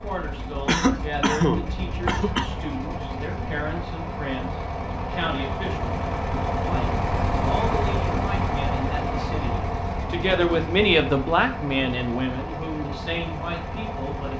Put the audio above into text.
cornerstone together the teachers, students, their parents and friends, county officials, white, all the leading white men in that vicinity, together with many of the black men and women whom the same white people but